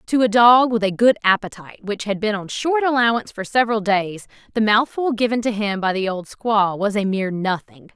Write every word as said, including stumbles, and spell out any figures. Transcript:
To a dog with a good appetite, which had been on short allowance for several days, the mouthful given to him by the old squaw was a mere nothing.